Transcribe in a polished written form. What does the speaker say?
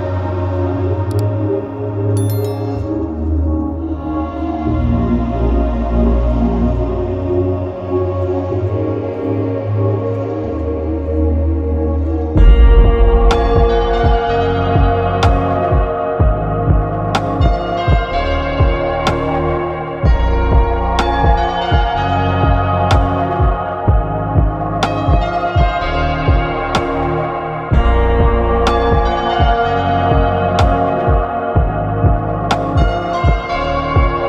(no speech)